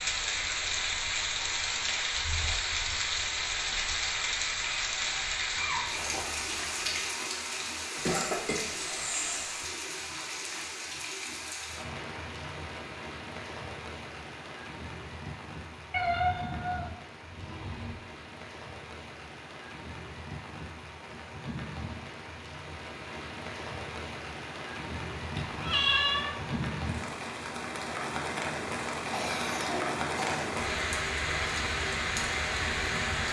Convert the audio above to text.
(no speech)